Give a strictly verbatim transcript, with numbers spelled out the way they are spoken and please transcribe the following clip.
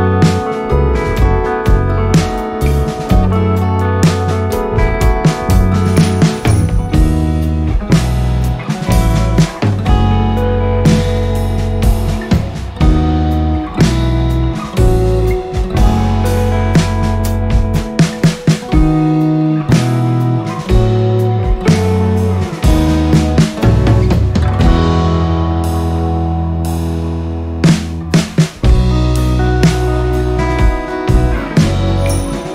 (no speech)